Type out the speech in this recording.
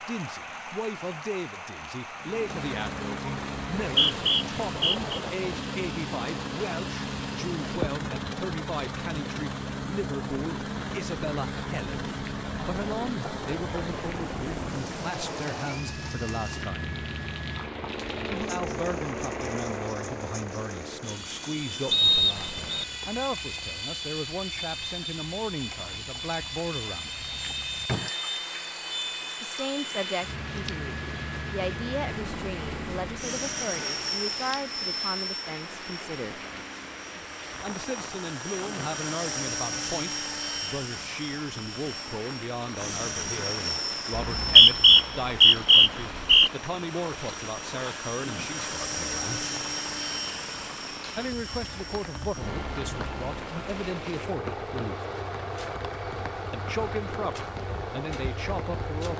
Dinsey, wife of David Dinsey, late of the Athlone team, Merrill, Topman, aged 85, Welsh, June 12 at 35 Canning Street, Liverpool, Isabella Helen. But anon they recovered from the coup and clasped their hands for the last time. Even Alf Bergen popped around more and hid behind Bernie, snug, squeezed up with the laughter. And Alf was telling us there was one chap sent in a mourning card with a black border around it. The same subject continued. The idea of restraining the legislative authority in regard to the common defence considered. And the citizen and Bloom having an argument about the point, brothers Shears and Wolf Crone beyond on Arthur Hill and Robert Emmett, Diveir country, the Tommy Moore touch about Sarah Curran and she starting a row. Having requested a quart of buttermilk, this was brought and evidently afforded relief. And choke him proper, and then they chop up the roast